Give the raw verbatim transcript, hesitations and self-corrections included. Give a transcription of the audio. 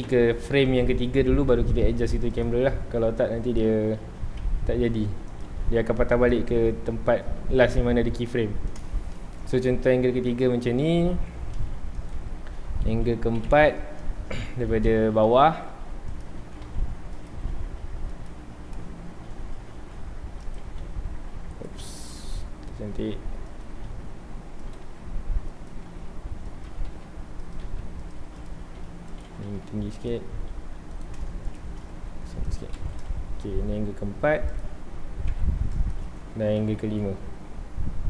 ke frame yang ketiga dulu baru kita adjust itu kamera lah. Kalau tak nanti dia tak jadi, dia akan patah balik ke tempat last ni mana ada keyframe. So contoh angle ketiga macam ni. Angle keempat daripada bawah, oops, cantik. Ini tinggi sikit, sama sikit. Ok, ini angle keempat dan angle kelima.